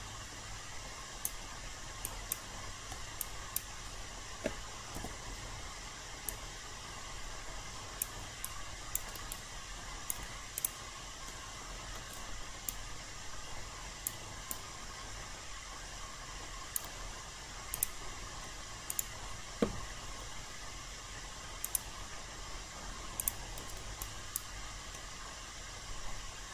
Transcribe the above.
(no speech)